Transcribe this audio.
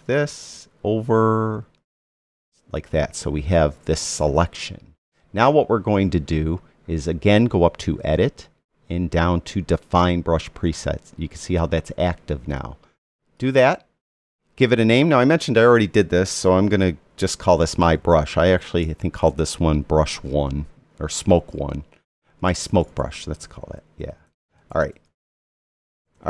this over like that. So we have this selection. Now what we're going to do is again go up to Edit and down to Define Brush Presets. You can see how that's active now. Do that. Give it a name. Now I mentioned I already did this, so I'm going to just call this my brush. I think called this one Brush 1 or Smoke 1. My smoke brush, let's call it. Yeah. All right.